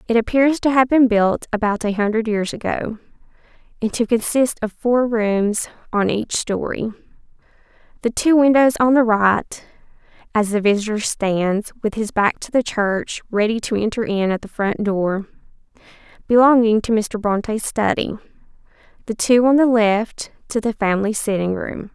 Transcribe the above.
It appears to have been built about 100 years ago and to consist of 4 rooms on each story. The 2 windows on the right, as the visitor stands with his back to the church, ready to enter in at the front door, belonging to Mr. Bronte's study. The 2 on the left to the family sitting room.